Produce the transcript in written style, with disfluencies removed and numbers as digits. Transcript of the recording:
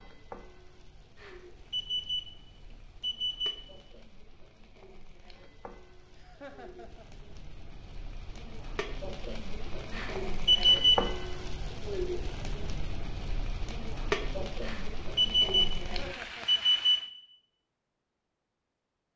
(no speech)